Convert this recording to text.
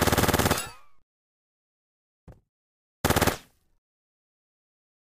(no speech)